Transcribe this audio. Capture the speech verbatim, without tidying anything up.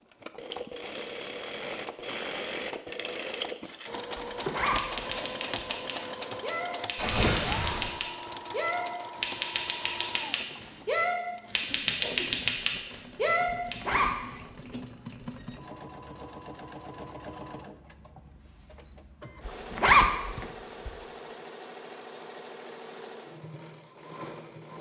(no speech)